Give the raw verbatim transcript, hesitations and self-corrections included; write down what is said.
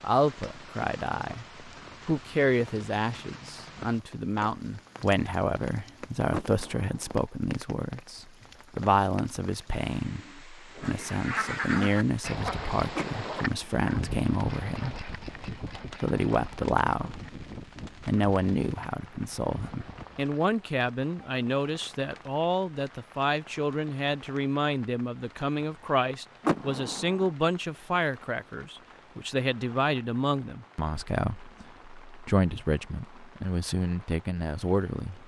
"Alpa," cried I, "who carrieth his ashes unto the mountain?" When, however, Zarathustra had spoken these words, the violence of his pain and a sense of the nearness of his departure from his friends came over him, so that he wept aloud, and no one knew how to console him. In one cabin, I noticed that all that the five children had to remind them of the coming of Christ was a single bunch of firecrackers, which they had divided among them. Moscow joined his regiment and was soon taken as orderly.